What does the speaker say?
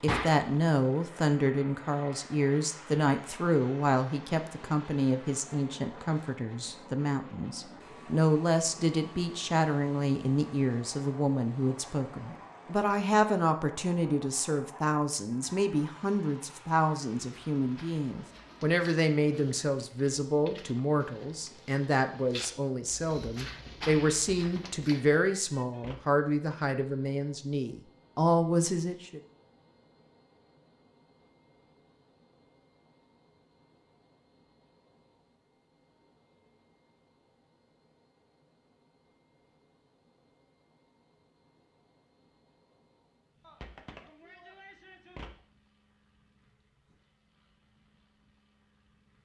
If that no thundered in Carl's ears the night through while he kept the company of his ancient comforters, the mountains, no less did it beat shatteringly in the ears of the woman who had spoken. But I have an opportunity to serve thousands, maybe hundreds of thousands of human beings. Whenever they made themselves visible to mortals, and that was only seldom, they were seen to be very small, hardly the height of a man's knee. All was as it should be.